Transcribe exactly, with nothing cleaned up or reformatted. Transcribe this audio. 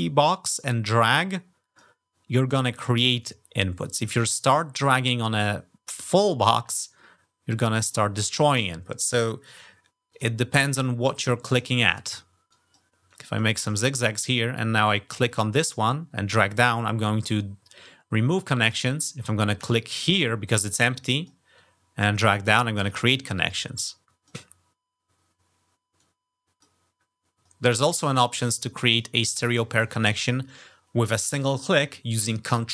box and drag, you're going to create inputs. If you start dragging on a full box, you're going to start destroying inputs. So it depends on what you're clicking at. If I make some zigzags here and now I click on this one and drag down, I'm going to remove connections. If I'm going to click here because it's empty and drag down, I'm going to create connections. There's also an option to create a stereo pair connection with a single click using Control